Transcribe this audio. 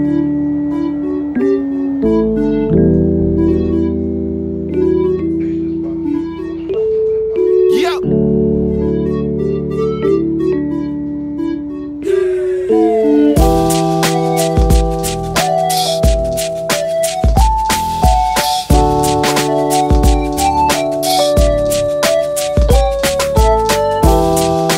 (no speech)